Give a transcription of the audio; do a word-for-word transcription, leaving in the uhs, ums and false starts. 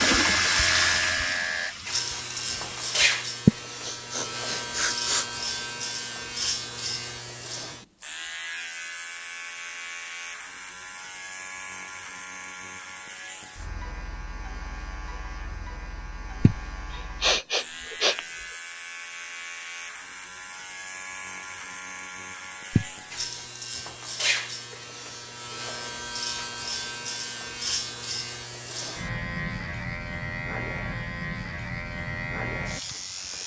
(no speech)